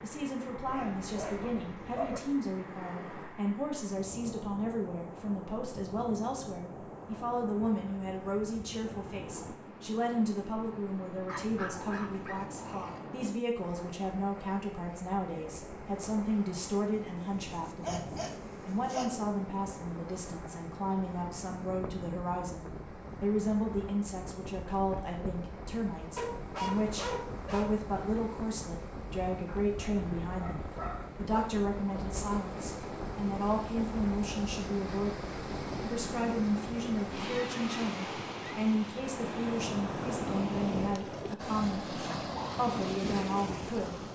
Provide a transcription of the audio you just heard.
The season for plowing is just beginning. Heavy teams are required, and horses are seized upon everywhere, from the post as well as elsewhere. He followed the woman, who had a rosy, cheerful face. She led him to the public room where there were tables covered with waxed cloth. These vehicles, which have no counterparts nowadays, had something distorted and hunchbacked about them, and when one saw them passing in the distance and climbing up some road to the horizon, they resembled the insects which are called, I think, termites, and which, though with but little corslet, drag a great train behind them. The doctor recommended silence, and that all painful emotions should be avoided. He prescribed an infusion of pure chinchona, and in case the fever should increase again during the night, a calming potion. Well, for we had done all we could.